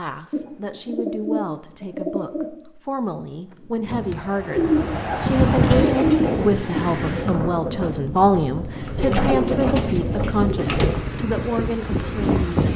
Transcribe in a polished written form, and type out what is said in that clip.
class that she would do well to take a book. Formerly, when heavy hearted, she had been able, with the help of some well-chosen volume, to transfer the seat of consciousness to the organ of pure reason.